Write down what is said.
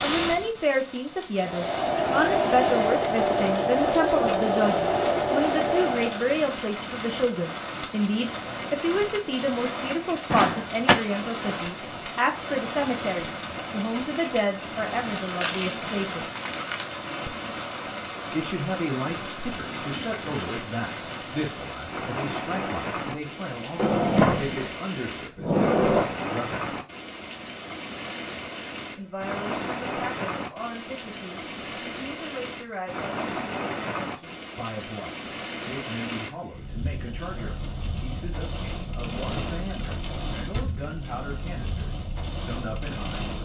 and in many fair scenes at Yedo, none is better worth visiting than the Temple of Dojiji, one of the two great burial places of the shogun. Indeed, if you wish to see the most beautiful spots of any Oriental city, ask for the cemetery. The homes of the dead are ever the loveliest places. It should have a light sticker to shut over its back. This glass has a strike light and a fire alarm to make its undersurface rust. In violation of the practice of all antiquity, it mutilates the rights of the technology. Buy a plug, which may be hollowed to make a charger. Pieces of tape, a large diameter, full of gunpowder canisters, sewn up in hide.